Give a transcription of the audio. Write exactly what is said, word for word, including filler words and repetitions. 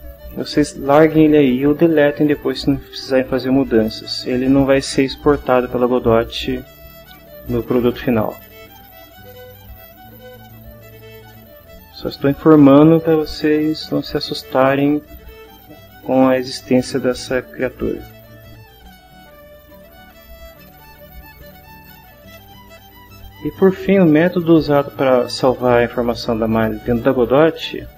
vocês larguem ele aí ou deletem depois se não precisarem fazer mudanças. Ele não vai ser exportado pela Godot no produto final. Só estou informando para vocês não se assustarem com a existência dessa criatura. E por fim, o método usado para salvar a informação da malha dentro da Godot